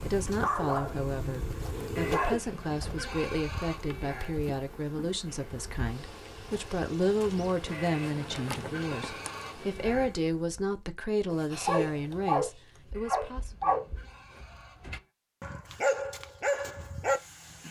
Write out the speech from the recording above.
It does not follow, however, that the peasant class was greatly affected by periodic revolutions of this kind, which brought little more to them than a change of rulers. If Eridu was not the cradle of the Sumerian race, it was possible